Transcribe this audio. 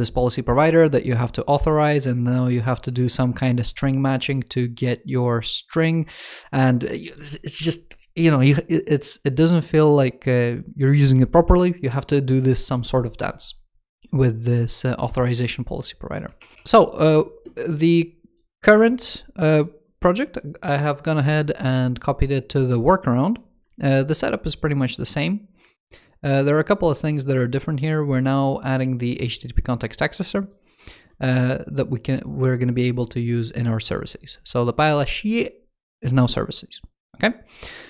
this policy provider that you have to authorize, and now you have to do some kind of string matching to get your string, and it's just, you know, it doesn't feel like you're using it properly. You have to do this some sort of dance with this authorization policy provider. So the current project, I have gone ahead and copied it to the workaround. The setup is pretty much the same. There are a couple of things that are different here. We're now adding the HTTP context accessor that we're going to be able to use in our services. So the PyLSC is now services. Okay,